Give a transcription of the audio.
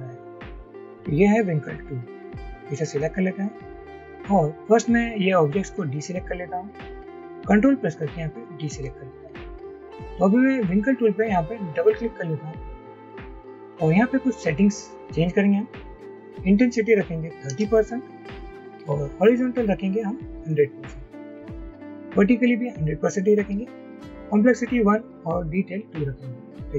है। ये है विंकल टूल, इसे सिलेक्ट कर लेते हैं और फर्स्ट मैं ये ऑब्जेक्ट्स को डीसिलेक्ट कर लेता हूँ। कंट्रोल प्रेस करके यहाँ पे डीसिलेक्ट कर लेता हूँ। तो अभी मैं विंकल टूल पे यहाँ पे डबल क्लिक कर लेता हूँ और यहाँ पे कुछ सेटिंग्स चेंज करेंगे। हम इंटेंसिटी रखेंगे 30% और हॉरिजॉन्टल रखेंगे हम 100%, वर्टिकली भी 100% ही रखेंगे, कॉम्प्लेक्सिटी 1 और डिटेल 2 रखेंगे। तो